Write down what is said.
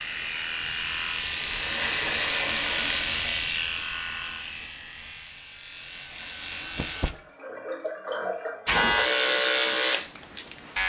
(no speech)